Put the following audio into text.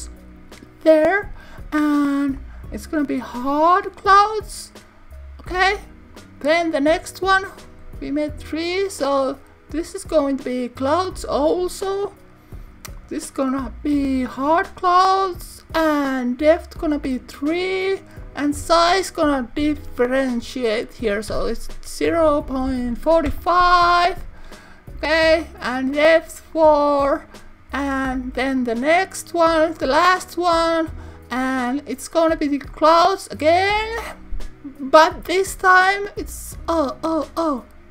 there, and it's gonna be hard clouds. Okay, then the next one we made 3, so this is going to be clouds also. This is gonna be hard clouds, and depth gonna be 3, and size gonna differentiate here, so it's 0.45. okay, and depth 4, and then the next one, the last one, and it's gonna be the clouds again, but this time it's